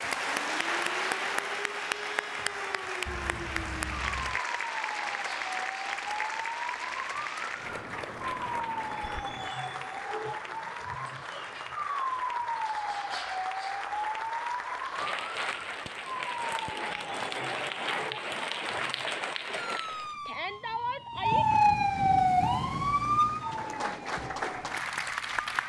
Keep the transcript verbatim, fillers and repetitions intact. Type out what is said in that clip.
Ten dollars? Are you